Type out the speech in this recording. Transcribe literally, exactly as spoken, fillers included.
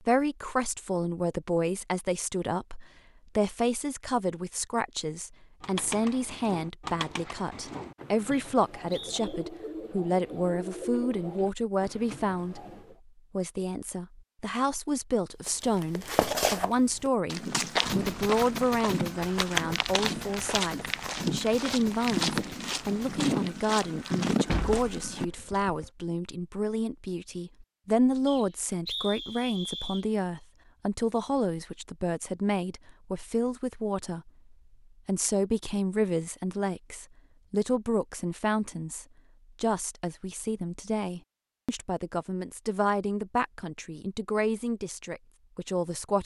Very crestfallen were the boys as they stood up, their faces covered with scratches and Sandy's hand badly cut. Every flock had its shepherd, who led it wherever food and water were to be found, was the answer. The house was built of stone, of one story, with a broad veranda running around all four sides, shaded in vines, and looking on a garden in which gorgeous-hued flowers bloomed in brilliant beauty. Then the Lord sent great rains upon the earth, until the hollows which the birds had made were filled with water, and so became rivers and lakes, little brooks and fountains, just as we see them today. By the government's dividing the back country into grazing districts, which all the squatters